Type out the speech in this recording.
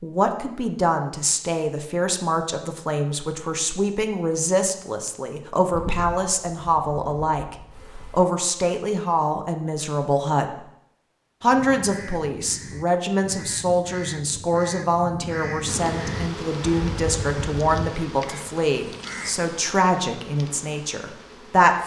What could be done to stay the fierce march of the flames which were sweeping resistlessly over palace and hovel alike, over stately hall and miserable hut? Hundreds of police, regiments of soldiers, and scores of volunteers were sent into the doomed district to warn the people to flee, so tragic in its nature. That